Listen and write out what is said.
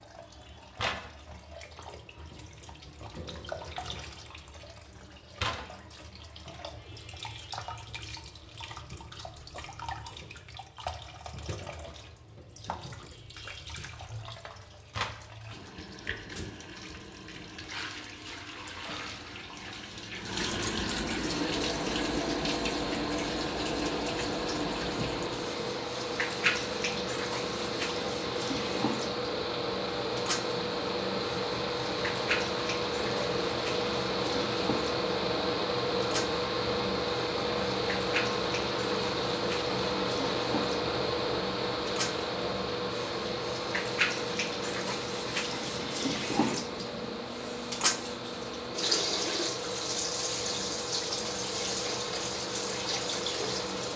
(no speech)